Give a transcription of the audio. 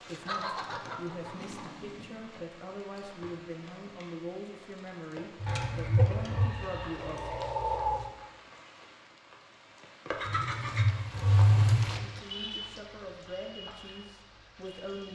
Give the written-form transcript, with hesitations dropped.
If not, you have missed a picture that otherwise would have been hung on the walls of your memory that no one could rob you of. To eat a supper of bread and cheese with only